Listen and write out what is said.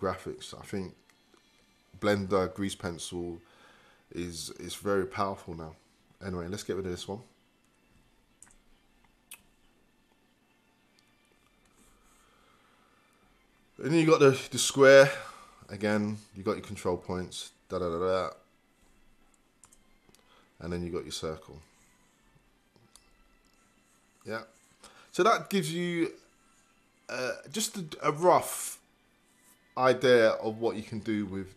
graphics. I think Blender Grease Pencil is very powerful now. Anyway, let's get rid of this one. And then you got the square. Again, you got your control points. And then you got your circle. Yeah. So that gives you just a rough idea of what you can do with